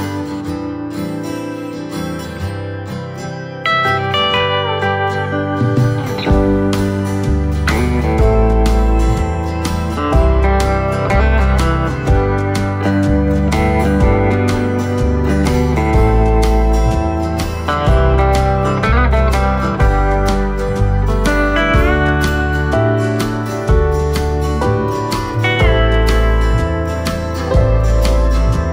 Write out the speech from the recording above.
(no speech)